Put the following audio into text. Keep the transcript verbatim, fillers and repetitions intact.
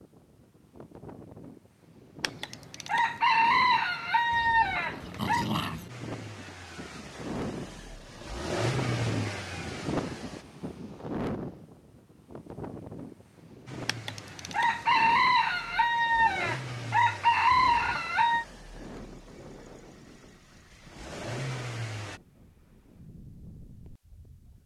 (no speech)